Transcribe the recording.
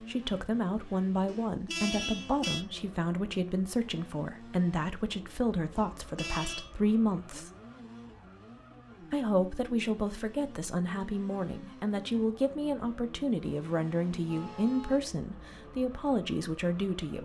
She took them out one by one, and at the bottom she found what she had been searching for, and that which had filled her thoughts for the past 3 months. I hope that we shall both forget this unhappy morning, and that you will give me an opportunity of rendering to you, in person, the apologies which are due to you.